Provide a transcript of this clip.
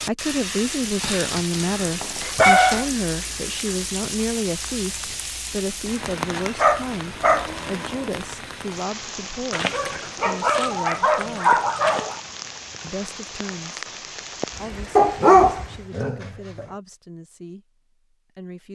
I could have reasoned with her on the matter, and shown her that she was not merely a thief, but a thief of the worst kind, a Judas who robbed the poor, and so robbed God. The best of terms. All this, she would take a fit of obstinacy, and refuse